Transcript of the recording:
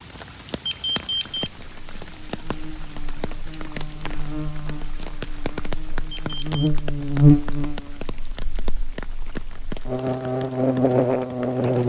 (no speech)